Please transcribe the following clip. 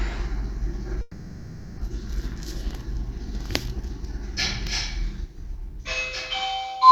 (no speech)